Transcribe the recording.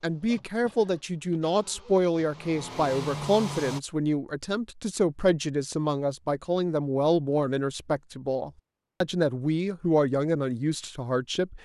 And be careful that you do not spoil your case by overconfidence when you attempt to sow prejudice among us by calling them well-born and respectable. Imagine that we, who are young and unused to hardship,